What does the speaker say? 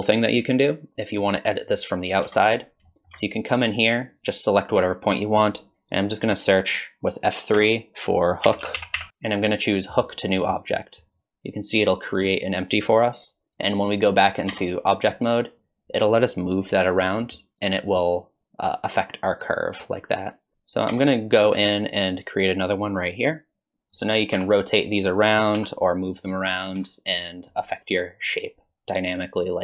thing that you can do if you want to edit this from the outside. So you can come in here, just select whatever point you want, and I'm just going to search with F3 for hook, and I'm going to choose hook to new object. You can see it'll create an empty for us, and when we go back into object mode, it'll let us move that around, and it will affect our curve like that. So I'm going to go in and create another one right here. So now you can rotate these around or move them around and affect your shape dynamically like